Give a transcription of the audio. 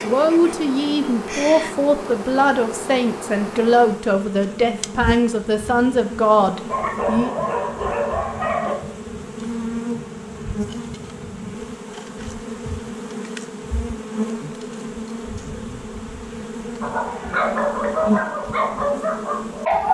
Woe to ye who pour forth the blood of saints and gloat over the death pangs of the sons of God.